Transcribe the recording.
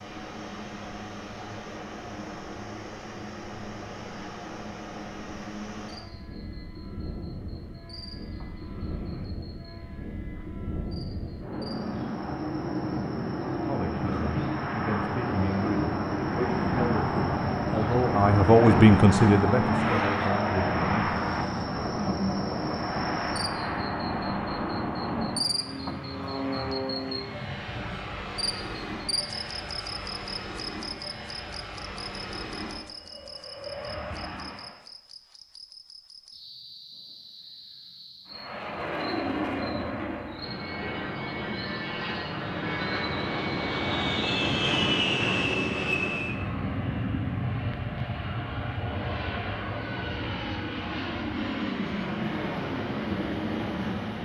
I have always been considered the better striker.